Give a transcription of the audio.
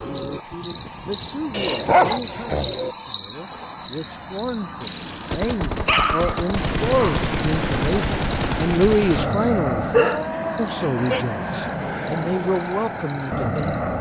He repeated Vesuvio many times, however, with scornful, angry, or imploring intonation. And Louise finally said, "Also rejoice, and they will welcome you to them."